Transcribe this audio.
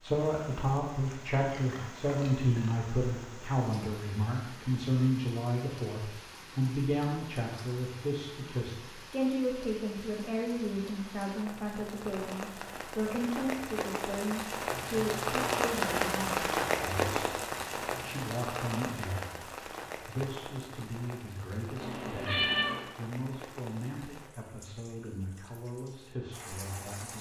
So at the top of chapter 17 I put a calendar remark concerning July the 4th and began the chapter with this statistic. Genji was taken to an airy room and crowded in front of the building. Wilkinson, with his burden, she was She walked on the air. This is to be the greatest day, the most romantic episode in the colorless history of that